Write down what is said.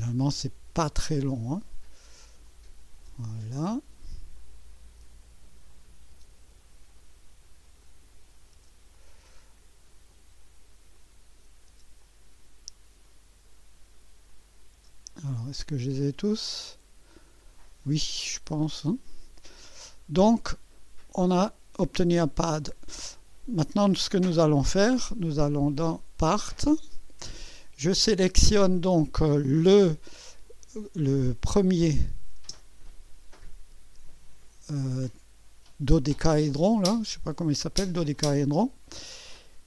Finalement, c'est pas très long, hein. Voilà. Alors, est-ce que je les ai tous? Oui, je pense, hein. Donc, on a obtenu un pad. Maintenant, ce que nous allons faire, nous allons dans Part. Je sélectionne donc le premier dodécaédron, là, je ne sais pas comment il s'appelle, dodécaédron.